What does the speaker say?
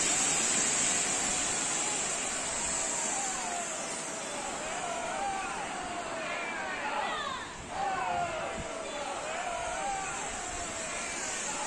(no speech)